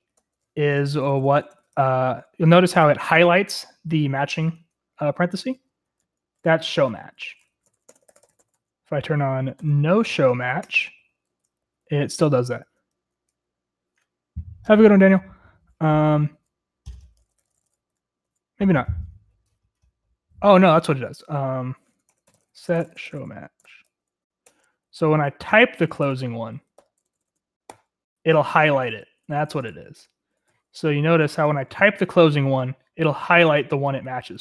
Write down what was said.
is what you'll notice how it highlights the matching parenthesis. That's show match. If I turn on no show match, it still does that. Have a good one, Daniel. Maybe not. Oh, no, that's what it does. Set show match. So when I type the closing one, it'll highlight it. That's what it is. So you notice how when I type the closing one, it'll highlight the one it matches